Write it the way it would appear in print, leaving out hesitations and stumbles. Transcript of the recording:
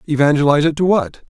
Evangelize it to what?